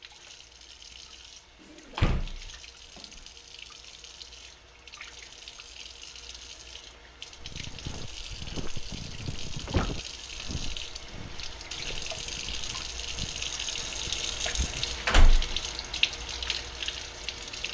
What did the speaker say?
(no speech)